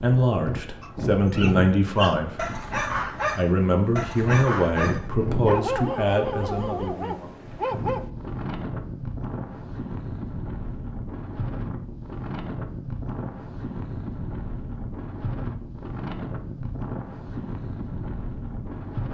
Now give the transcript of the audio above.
Enlarged, 1795. I remember hearing a wag propose to add as another remark.